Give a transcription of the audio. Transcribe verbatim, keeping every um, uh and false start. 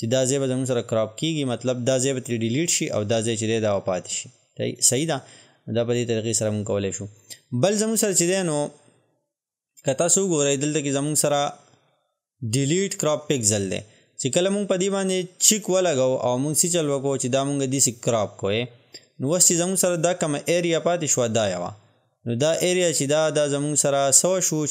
چې دا ځای به زموږ سره کراپ کېږي، مطلب دا ځای به ترې ډیلیټ شي او دا ځای چې دی دا پاتې شي. صحیح ده، دا په دې طریقې سره موږ کولی شو. بل زموږ سره چې دی نو که تاسو وګورئ دلته کې زموږ سره ډیلیټ کراپ پکزل دی چې کله موږ په دې باندې چیک ولګو او موږ څه چل وکړو چې دا موږ داسې کراپ کوی، نو اوس چې زموږ سره دا کومه ایریا پاتې شوه دا یوه، نو دا ایریا چې دا دا زموږ سره څه شو